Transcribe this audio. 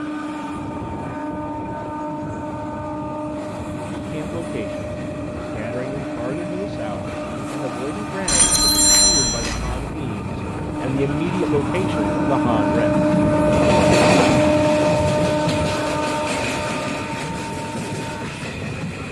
Camp location. Scattering the target to the south and avoiding ground secured by the Han beams and the immediate location of the Han wrecks.